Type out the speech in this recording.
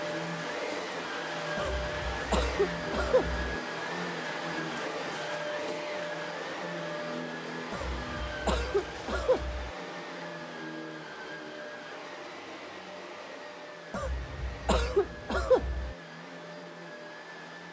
(no speech)